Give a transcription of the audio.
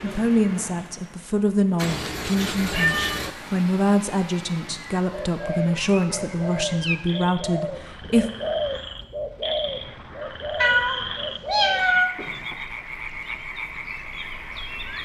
Napoleon sat at the foot of the knoll, drinking punch, when Murad's adjutant galloped up with an assurance that the Russians would be routed if...